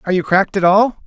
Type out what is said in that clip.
Are you cracked at all?